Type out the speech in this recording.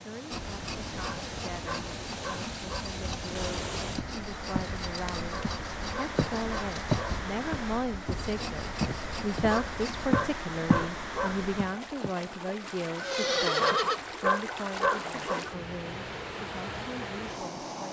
stories often come together because the human voice in the garden rallied. Not the relevance, never mind the signal. We felt this particularly when we began to write about Yale's football. Round the corner was the Temple Way, the gospel rewrote by